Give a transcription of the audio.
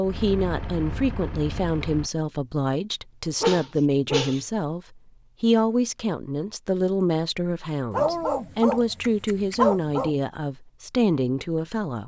He not unfrequently found himself obliged to snub the Major himself, he always countenanced the little master of hounds, and was true to his own idea of standing to a fellow.